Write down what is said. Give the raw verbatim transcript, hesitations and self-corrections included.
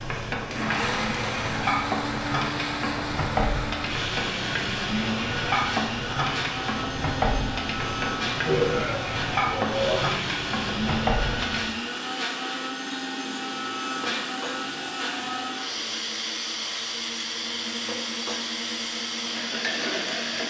(no speech)